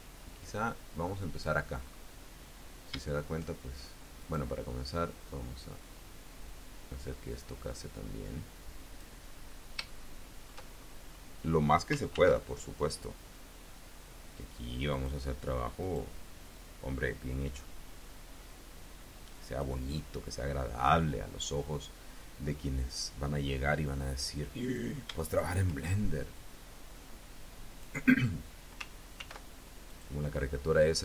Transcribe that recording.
Quizá vamos a empezar acá. Si se da cuenta, pues, bueno, para comenzar vamos a hacer que esto case también. Lo más que se pueda, por supuesto. Aquí vamos a hacer trabajo, hombre, bien hecho. Que sea bonito, que sea agradable a los ojos de quienes van a llegar y van a decir, pues trabajar en Blender. Como la caricatura esa